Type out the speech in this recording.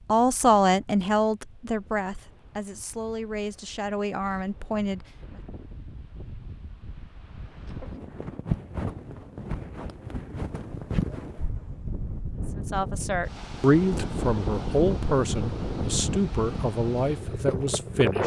All saw it and held their breath as it slowly raised a shadowy arm and pointed. Officer breathed from her whole person a stupor of a life that was finished.